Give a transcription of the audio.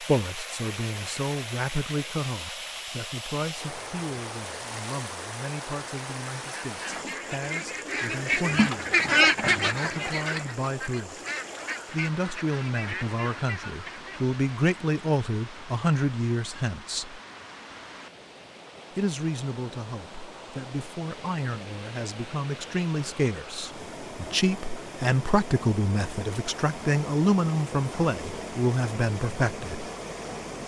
Forests are being so rapidly cut off that the price of fuel wood and lumber in many parts of the United States has, within 20 years, been multiplied by 3. The industrial map of our country will be greatly altered 100 years hence. It is reasonable to hope that before iron ore has become extremely scarce, a cheap and practicable method of extracting aluminum from clay will have been perfected.